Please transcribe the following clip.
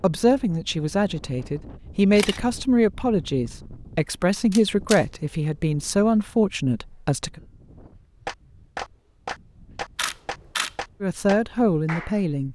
Observing that she was agitated, he made the customary apologies, expressing his regret if he had been so unfortunate as to a third hole in the paling.